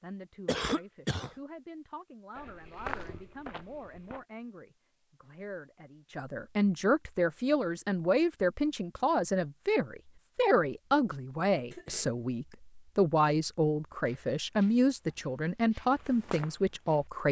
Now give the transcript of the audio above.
Then the two crayfish, who had been talking louder and louder and becoming more and more angry, glared at each other and jerked their feelers and waved their pinching claws in a very, very ugly way. So weak, the wise old crayfish amused the children and taught them things which all crayfish